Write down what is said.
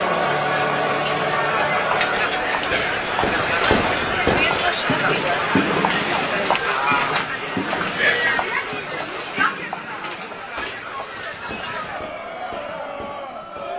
(no speech)